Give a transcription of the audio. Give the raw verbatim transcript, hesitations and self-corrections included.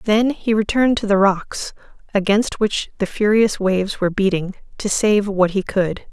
Then he returned to the rocks, against which the furious waves were beating, to save what he could.